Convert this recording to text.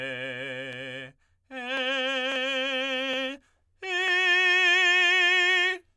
(no speech)